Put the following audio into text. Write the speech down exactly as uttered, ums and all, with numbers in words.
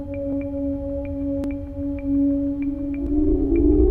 (no speech)